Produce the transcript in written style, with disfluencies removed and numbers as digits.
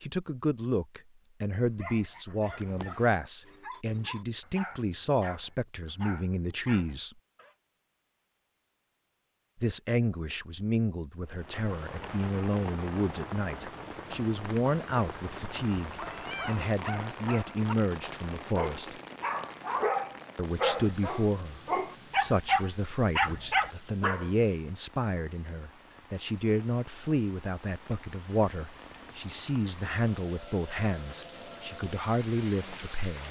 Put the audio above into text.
He took a good look, and heard the beasts walking on the grass, and she distinctly saw spectres moving in the trees. This anguish was mingled with her terror at being alone in the woods at night. She was worn out with fatigue, and had not yet emerged from the forest, which stood before her. Such was the fright which the Thénardier inspired in her, that she dared not flee without that bucket of water. She seized the handle with both hands. She could hardly lift the pail.